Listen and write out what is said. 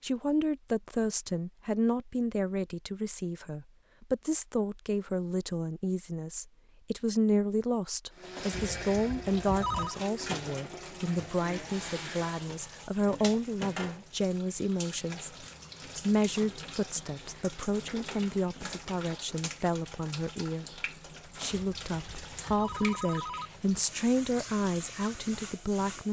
She wondered that Thurston had not been there ready to receive her; but this thought gave her little uneasiness. It was nearly lost, as the storm and darkness also were, in the brightness and gladness of her own loving, generous emotions. Measured footsteps approaching from the opposite direction fell upon her ear. She looked up, half in dread, and strained her eyes out into the blackness